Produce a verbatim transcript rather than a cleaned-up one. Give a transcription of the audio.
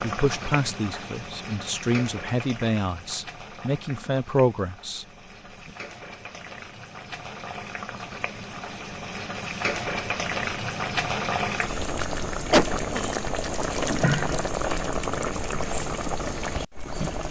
We pushed past these cliffs into streams of heavy bay ice, making fair progress.